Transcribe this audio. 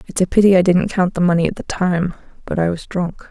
It's a pity I didn't count the money at the time, but I was drunk.